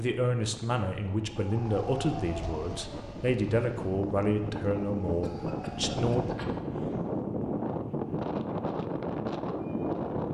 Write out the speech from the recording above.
The earnest manner in which Belinda uttered these words, Lady Delacour rallied her no more,